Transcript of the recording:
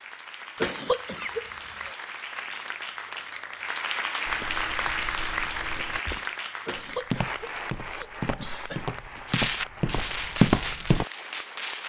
(no speech)